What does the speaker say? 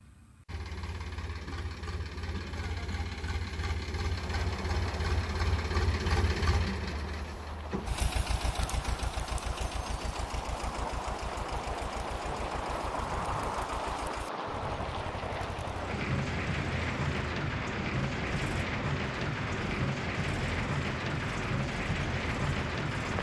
(no speech)